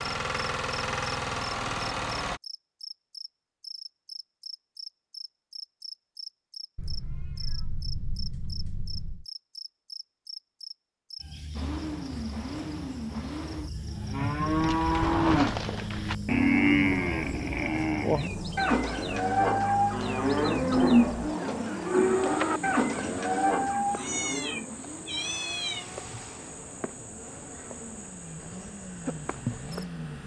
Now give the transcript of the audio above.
(no speech)